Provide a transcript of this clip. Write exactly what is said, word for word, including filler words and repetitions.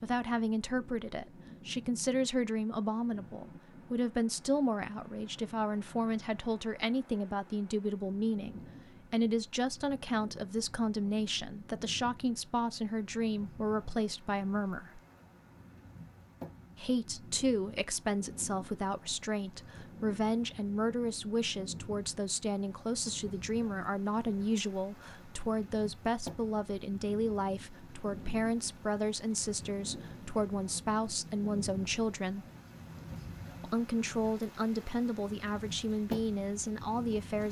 Without having interpreted it, she considers her dream abominable. Would have been still more outraged if our informant had told her anything about the indubitable meaning, and it is just on account of this condemnation that the shocking spots in her dream were replaced by a murmur. Hate, too, expends itself without restraint. Revenge and murderous wishes towards those standing closest to the dreamer are not unusual, toward those best beloved in daily life, toward parents, brothers, and sisters, toward one's spouse and one's own children. Uncontrolled and undependable the average human being is in all the affairs